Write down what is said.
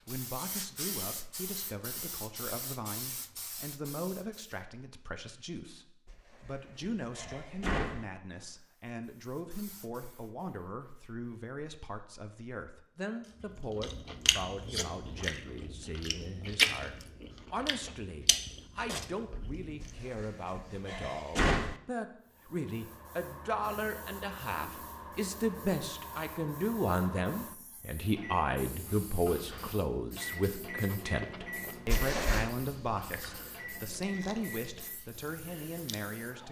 When Bacchus grew up, he discovered the culture of the vine and the mode of extracting its precious juice. But Juno struck him with madness and drove him forth a wanderer through various parts of the earth. Then the poet bowed him out gently, saying in his heart, "Honestly, I don't really care about them at all. But really, $1.50 is the best I can do on them." And he eyed the poet's clothes with contempt. Favorite island of Bacchus, the same that he wished the Tyrrhenian mariners to